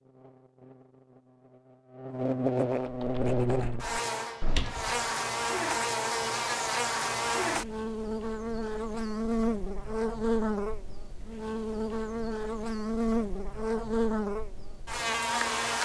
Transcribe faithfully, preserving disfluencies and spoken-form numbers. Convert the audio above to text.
(no speech)